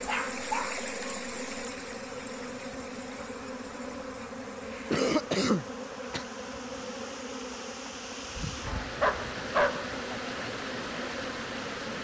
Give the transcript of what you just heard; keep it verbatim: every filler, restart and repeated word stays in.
(no speech)